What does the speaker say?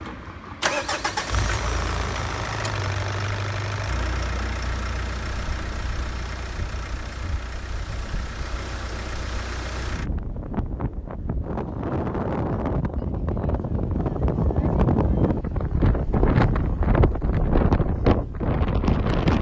(no speech)